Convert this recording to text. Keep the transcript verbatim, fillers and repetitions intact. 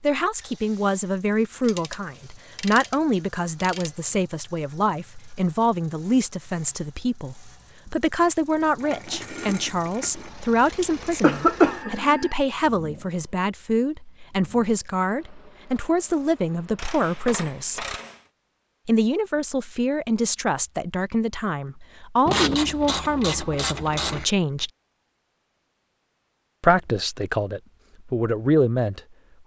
Their housekeeping was of a very frugal kind, not only because that was the safest way of life, involving the least offense to the people, but because they were not rich, and Charles, throughout his imprisonment, had had to pay heavily for his bad food and for his guard and towards the living of the poorer prisoners. In the universal fear and distrust that darkened the time, all the usual harmless ways of life were changed. Practice, they called it, but what it really meant